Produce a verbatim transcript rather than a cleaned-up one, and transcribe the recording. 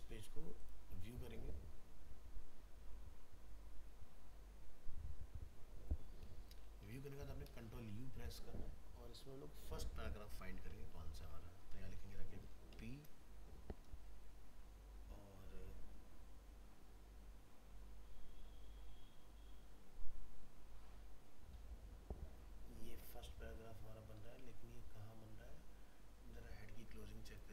Page को view करेंगे। View करने के बाद आपने कंट्रोल यू प्रेस करना है और इसमें हम लोग फर्स्ट पैराग्राफ फाइंड करेंगे कौन सा वाला है। तो यहाँ लिखेंगे रखें पी और ये फर्स्ट पैराग्राफ हमारा बन रहा है, लेकिन ये कहाँ बन रहा है, जरा हेड की क्लोजिंग चेक